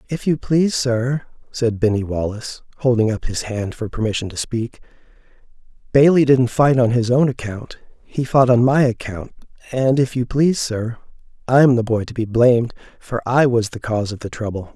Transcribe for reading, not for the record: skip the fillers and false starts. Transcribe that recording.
"If you please, sir," said Binny Wallace, holding up his hand for permission to speak. "Bailey didn't fight on his own account. He fought on my account, and if you please, sir, I'm the boy to be blamed, for I was the cause of the trouble."